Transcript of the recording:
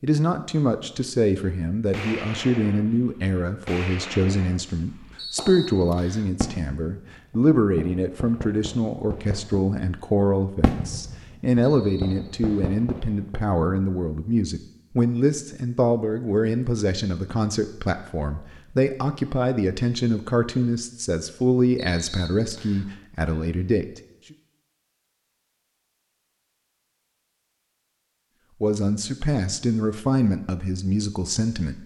It is not too much to say for him that he ushered in a new era for his chosen instrument, spiritualizing its timbre, liberating it from traditional orchestral and choral effects, and elevating it to an independent power in the world of music. When Liszt and Thalberg were in possession of the concert platform, they occupied the attention of cartoonists as fully as Paderewski at a later date was unsurpassed in the refinement of his musical sentiment.